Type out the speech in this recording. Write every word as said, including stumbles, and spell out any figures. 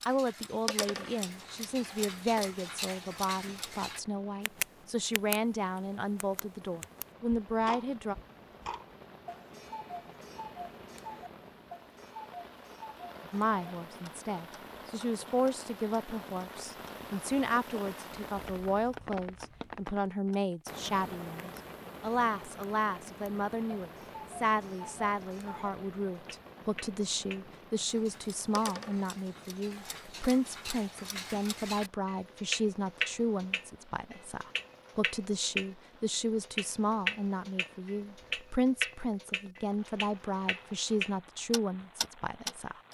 I will let the old lady in. She seems to be a very good sort of a body, thought Snow White. So she ran down and unbolted the door. When the bride had dropped... my horse instead, so she was forced to give up her horse, and soon afterwards to take off her royal clothes and put on her maid's shabby ones. Alas, alas, if thy mother knew it, sadly, sadly, her heart would rue it. Look to the shoe, the shoe is too small and not made for you. Prince, prince, it is done for thy bride, for she is not the true one that sits by thy side. Look to the shoe, the shoe is too small and not made for you. Prince, prince, it is again for thy bride, for she is not the true one that sits by thy side.